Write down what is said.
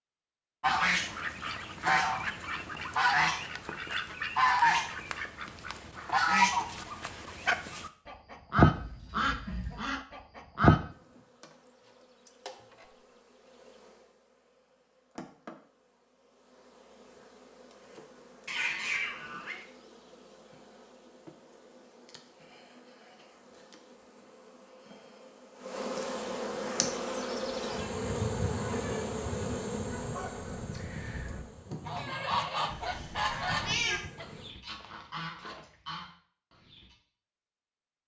(no speech)